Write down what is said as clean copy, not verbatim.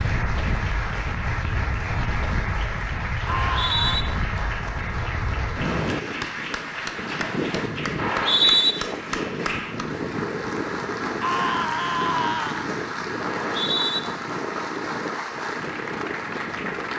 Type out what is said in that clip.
(no speech)